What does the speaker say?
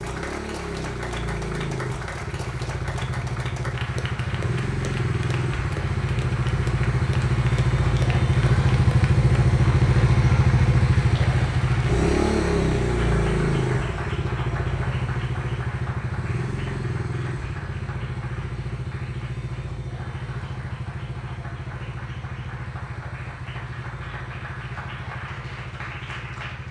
(no speech)